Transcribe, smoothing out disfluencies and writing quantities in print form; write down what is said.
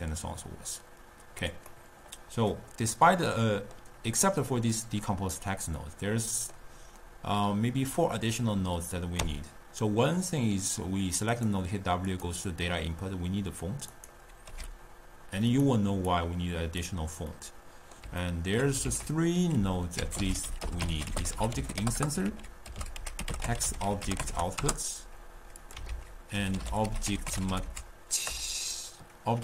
Renaissance was. Okay, so despite except for these decomposed text nodes, there's maybe 4 additional nodes that we need. So one thing is we select the node, hit W, goes to data input. We need a font, and you will know why we need an additional font. And there's 3 nodes at least we need. Is object instancer, text object outputs, and object